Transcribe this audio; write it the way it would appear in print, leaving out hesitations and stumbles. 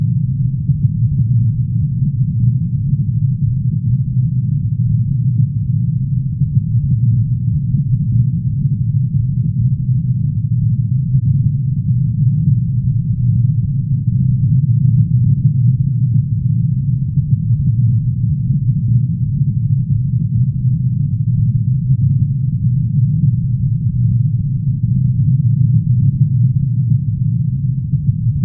(no speech)